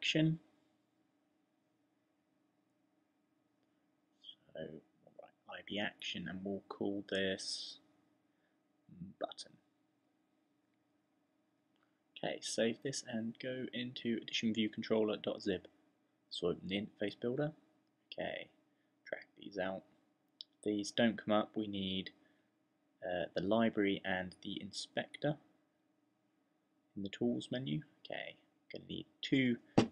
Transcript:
action. So we'll write IB action and we'll call this button. Okay, save this and go into Edition View Controller.zip. So open the interface builder. Okay, drag these out. These don't come up, we need the library and the inspector in the tools menu. Okay, going to need two